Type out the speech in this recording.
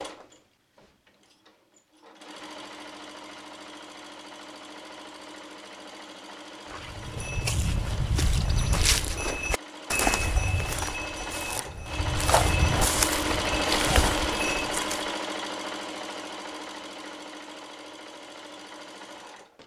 (no speech)